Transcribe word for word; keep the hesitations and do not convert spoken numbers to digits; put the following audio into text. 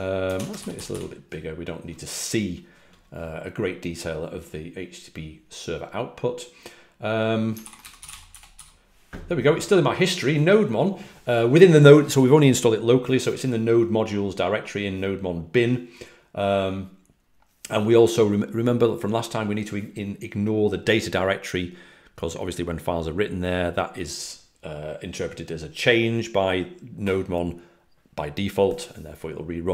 Um, let's make this a little bit bigger. We don't need to see uh, a great detail of the H T T P server output. Um, there we go. It's still in my history, NodeMon. Uh, within the node, so we've only installed it locally, so it's in the node modules directory in NodeMon bin. Um, and we also rem remember from last time we need to in ignore the data directory, because obviously when files are written there, that is uh, interpreted as a change by NodeMon by default, and therefore it'll rerun